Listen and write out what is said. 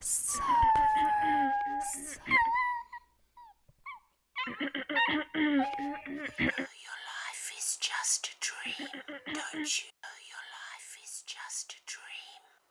Your life is just a dream, don't you? Your life is just a dream.